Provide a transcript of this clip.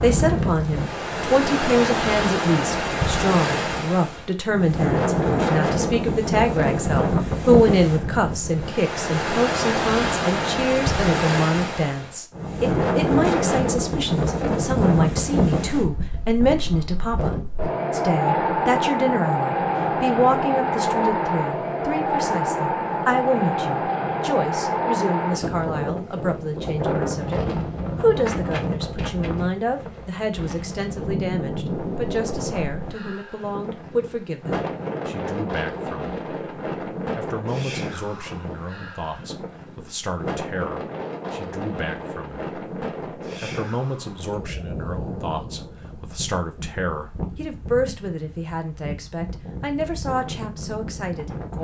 They set upon him 20 pairs of hands at least, strong, rough, determined hands, not to speak of the Tagrags help, who went in with cuffs and kicks and pokes and taunts and cheers and a demonic dance. It might excite suspicions. Someone might see me too and mention it to Papa. Stay, that's your dinner hour. Be walking up the street at 3 precisely. I will meet you. Joyce, resumed Miss Carlyle, abruptly changing the subject, who does the Governors put you in mind of? The hedge was extensively damaged, but Justice Hare, to whom it belonged, would forgive them. She drew back from it. After a moment's absorption in her own thoughts, with a start of terror, she drew back from it. After a moment's absorption in her own thoughts, with a start of terror. He'd have burst with it if he hadn't, I expect. I never saw a chap so excited.